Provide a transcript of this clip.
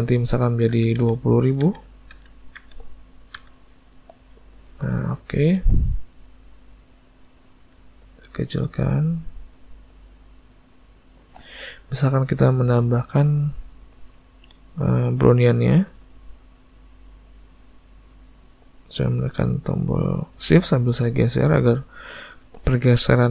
nanti misalkan menjadi 20.000. Nah, oke. Kecilkan. Misalkan kita menambahkan browniannya. Saya menekan tombol shift sambil saya geser agar pergeseran